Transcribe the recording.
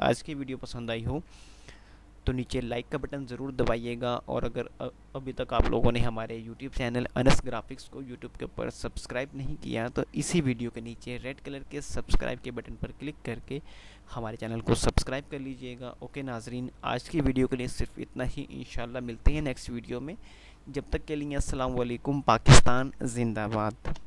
आज की वीडियो पसंद आई हो तो नीचे लाइक का बटन ज़रूर दबाइएगा। और अगर अभी तक आप लोगों ने हमारे यूट्यूब चैनल अनस ग्राफिक्स को यूट्यूब के ऊपर सब्सक्राइब नहीं किया तो इसी वीडियो के नीचे रेड कलर के सब्सक्राइब के बटन पर क्लिक करके हमारे चैनल को सब्सक्राइब कर लीजिएगा। ओके नाजरीन, आज की वीडियो के लिए सिर्फ इतना ही। इंशाल्लाह मिलते हैं नेक्स्ट वीडियो में। जब तक के लिए अस्सलाम वालेकुम। पाकिस्तान जिंदाबाद।